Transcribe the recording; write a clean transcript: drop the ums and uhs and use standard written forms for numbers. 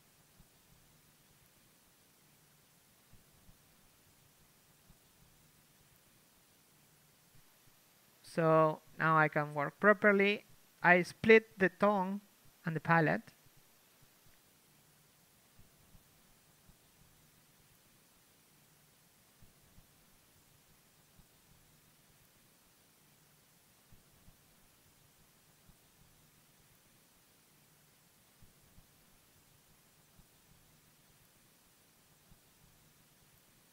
So now I can work properly. I split the tongue and the palate.